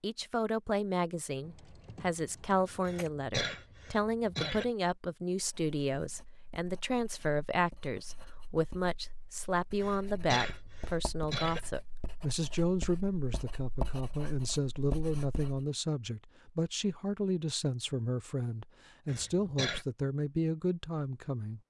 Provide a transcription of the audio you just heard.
Each Photoplay magazine has its California letter, telling of the putting up of new studios and the transfer of actors, with much slap-you-on-the-back personal gossip. Mrs. Jones remembers the Kappa Kappa and says little or nothing on the subject, but she heartily dissents from her friend and still hopes that there may be a good time coming.